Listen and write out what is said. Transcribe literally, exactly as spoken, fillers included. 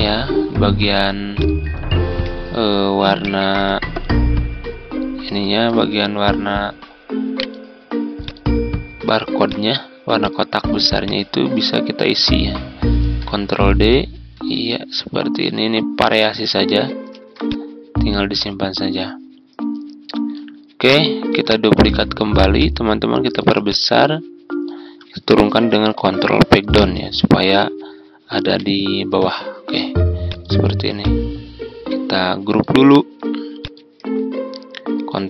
ya, bagian uh, warna ininya, bagian warna barcode-nya, warna kotak besarnya itu bisa kita isi ya. Ctrl D, iya seperti ini. Ini variasi saja, tinggal disimpan saja. Oke, kita duplikat kembali teman-teman, kita perbesar, kita turunkan dengan Ctrl P down ya, supaya ada di bawah. Oke, seperti ini. Kita grup dulu,